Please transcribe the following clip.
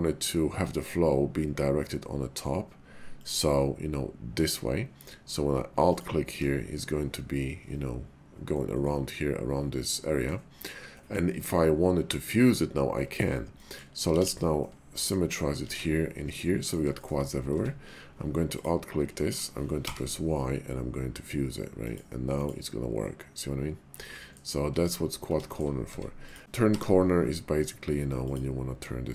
wanted to have the flow being directed on the top, so this way. So when I alt click here, it's going to be going around here, around this area. And if I wanted to fuse it now, I can. So let's now symmetrize it here and here, so we got quads everywhere. I'm going to alt click this, I'm going to press Y, and I'm going to fuse it, right? And now it's gonna work. See what I mean? So that's what's quad corner for. Turn corner is basically when you want to turn this